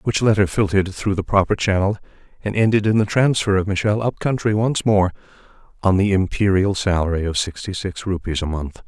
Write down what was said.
which letter filtered through the proper channel and ended in the transfer of Michelle upcountry once more on the imperial salary of 66 rupees a month.